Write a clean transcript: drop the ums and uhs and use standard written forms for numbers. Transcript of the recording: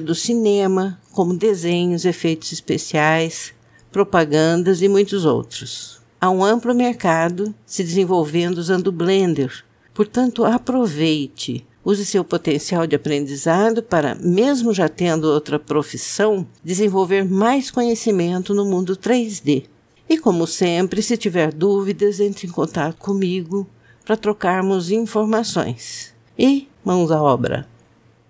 do cinema, como desenhos, efeitos especiais, propagandas e muitos outros. Há um amplo mercado se desenvolvendo usando o Blender, portanto aproveite. Use seu potencial de aprendizado para, mesmo já tendo outra profissão, desenvolver mais conhecimento no mundo 3D. E como sempre, se tiver dúvidas, entre em contato comigo para trocarmos informações. E mãos à obra!